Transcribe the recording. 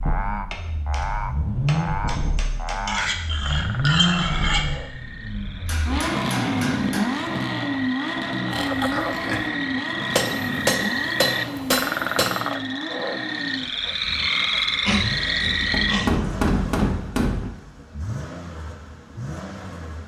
(no speech)